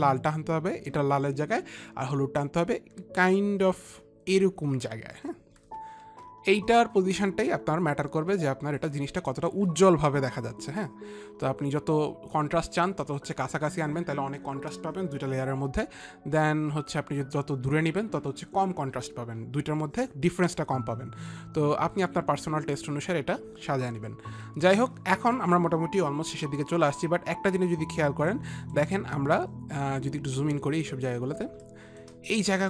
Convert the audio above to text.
লালটা আনতে হবে, এটা লালের জায়গায়, আর হলুদটা আনতে হবে কাইন্ড অফ এরকম জায়গায়। হ্যাঁ, এইটার পজিশনটাই আপনার ম্যাটার করবে যে আপনার এটা জিনিসটা কতটা উজ্জ্বলভাবে দেখা যাচ্ছে। হ্যাঁ, তো আপনি যত কন্ট্রাস্ট চান তত হচ্ছে কাছাকাছি আনবেন, তাহলে অনেক কন্ট্রাস্ট পাবেন দুইটা লেয়ারের মধ্যে। দেন হচ্ছে আপনি যত দূরে নেবেন তত হচ্ছে কম কন্ট্রাস্ট পাবেন, দুইটার মধ্যে ডিফারেন্সটা কম পাবেন। তো আপনি আপনার পার্সোনাল টেস্ট অনুসারে এটা সাজায় নেবেন। যাই হোক, এখন আমরা মোটামুটি অলমোস্ট শেষের দিকে চলে আসছি। বাট একটা জিনিস যদি খেয়াল করেন, দেখেন আমরা যদি একটু জুম ইন করি এইসব জায়গাগুলোতে, এই জায়গাগুলো